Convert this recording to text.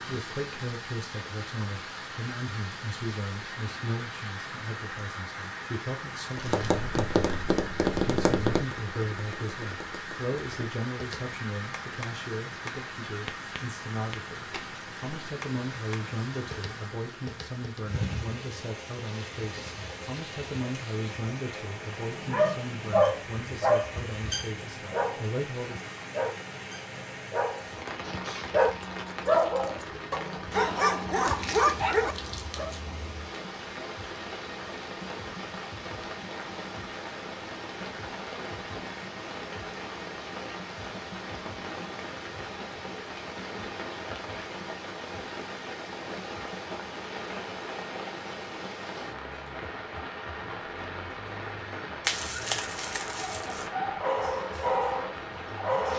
It was quite characteristic of a tunnel that an ant, as we learned, makes no chance to advertise himself. We felt that something had happened to him. He said nothing to her about his life. Below is the general reception room, the cashier, the bookkeeper, and stenographer. Almost at the moment I rejoined the two, a boy came to summon Vernon, one of the set out on his face. I laid hold of